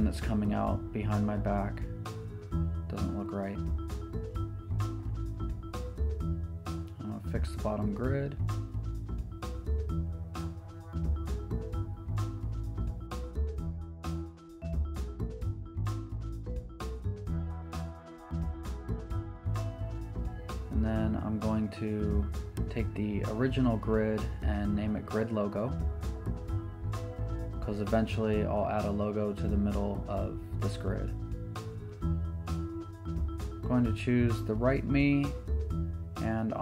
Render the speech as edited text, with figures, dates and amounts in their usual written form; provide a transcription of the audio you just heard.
that's coming out behind my back. Doesn't look right. I'm gonna fix the bottom grid. And then I'm going to take the original grid and name it Grid Logo, because eventually I'll add a logo to the middle of this grid. I'm going to choose the Write Me, and